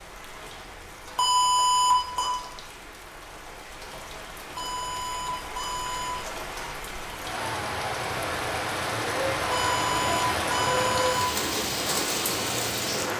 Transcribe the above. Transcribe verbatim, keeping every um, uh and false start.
(no speech)